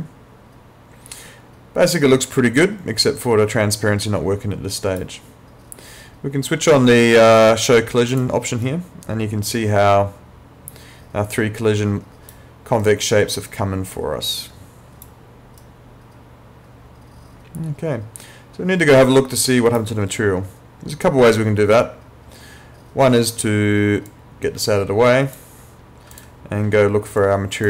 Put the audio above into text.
Basically it looks pretty good, except for the transparency not working at this stage. We can switch on the show collision option here, and you can see how our 3 collision convex shapes have come in for us. Okay, so we need to go have a look to see what happened to the material. There's a couple ways we can do that. One is to get this out of the way and go look for our material